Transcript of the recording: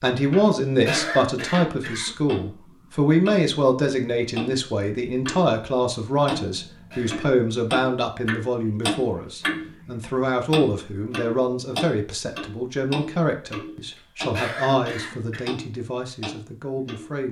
And he was in this but a type of his school, for we may as well designate in this way the entire class of writers whose poems are bound up in the volume before us, and throughout all of whom there runs a very perceptible general character. Shall have eyes for the dainty devices of the golden frame.